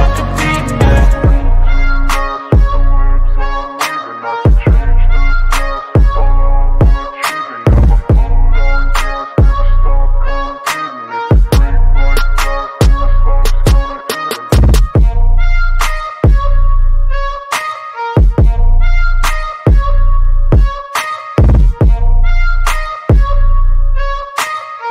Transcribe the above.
(no speech)